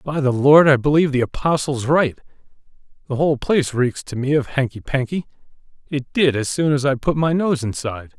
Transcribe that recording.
By the Lord, I believe the apostle's right. The whole place reeks to me of hanky-panky. It did as soon as I put my nose inside.